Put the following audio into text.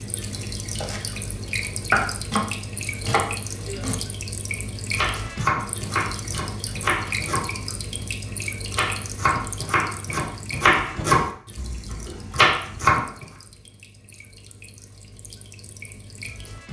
(no speech)